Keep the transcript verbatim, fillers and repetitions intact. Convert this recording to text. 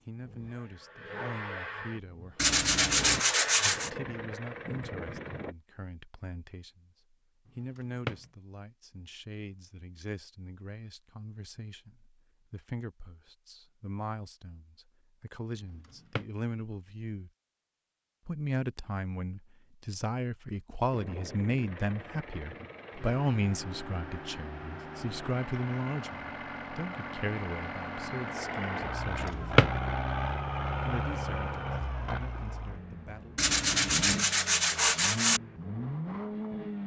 He never noticed that Ellen and Elfrida were that Titty was not interested in currant plantations. He never noticed the lights and shades that exist in the greyest conversation, the finger-posts, the milestones, the collisions, the illimitable view. Point me out a time when desire for equality has made them happier. By all means subscribe to charities. Subscribe to them largely. Don't get carried away by absurd schemes of social reform. Under these circumstances, I do not consider the battle